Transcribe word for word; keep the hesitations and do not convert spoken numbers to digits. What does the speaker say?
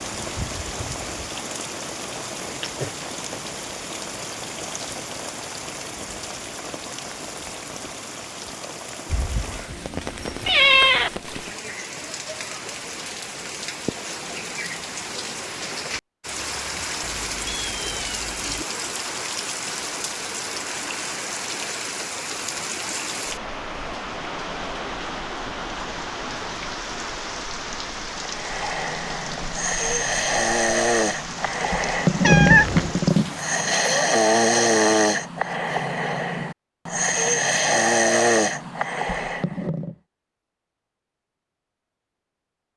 (no speech)